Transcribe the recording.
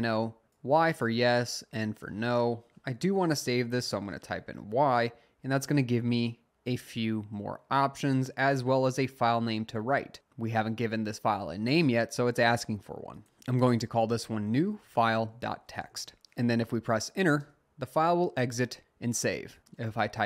No. Y for yes and for no. I do want to save this, so I'm going to type in Y, and that's going to give me a few more options as well as a file name to write. We haven't given this file a name yet, so it's asking for one. I'm going to call this one new file.txt. And then if we press enter, the file will exit and save. If I type